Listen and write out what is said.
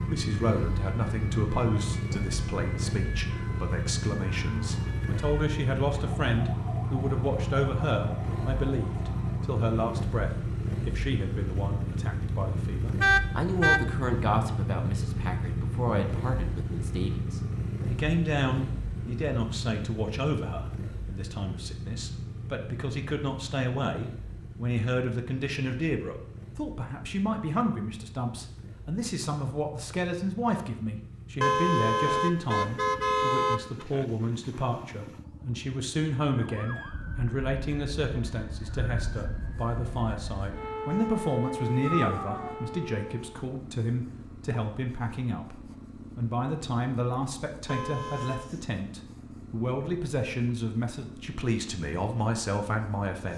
Mrs. Rowland had nothing to oppose to this plain speech but exclamations. I told her she had lost a friend who would have watched over her, I believed, till her last breath, if she had been the one attacked by the fever. I knew all the current gossip about Mrs. Packard before I had parted with Miss Davies. He came down, you dare not say to watch over her in this time of sickness, but because he could not stay away when he heard of the condition of Deerbrook. Thought perhaps you might be hungry, Mr. Stubbs, and this is some of what the skeleton's wife give me. She had been there just in time to witness the poor woman's departure, and she was soon home again and relating the circumstances to Hester by the fireside. When the performance was nearly over, Mr. Jacobs called to him to help him packing up, and by the time the last spectator had left the tent, the worldly possessions of Messrs. You please to me of myself and my affairs